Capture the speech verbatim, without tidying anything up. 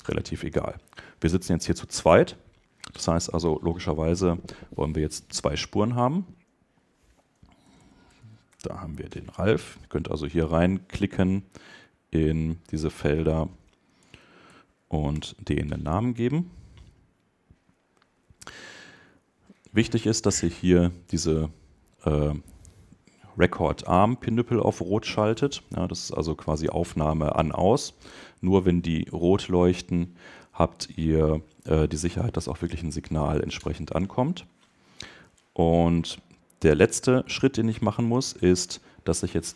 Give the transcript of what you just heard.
relativ egal. Wir sitzen jetzt hier zu zweit. Das heißt also, logischerweise wollen wir jetzt zwei Spuren haben. Da haben wir den Ralf. Ihr könnt also hier reinklicken in diese Felder und denen einen Namen geben. Wichtig ist, dass ihr hier diese äh, Record-Arm-Pinüppel auf Rot schaltet. Ja, das ist also quasi Aufnahme an-aus. Nur wenn die rot leuchten, habt ihr äh, die Sicherheit, dass auch wirklich ein Signal entsprechend ankommt. Und der letzte Schritt, den ich machen muss, ist, dass ich jetzt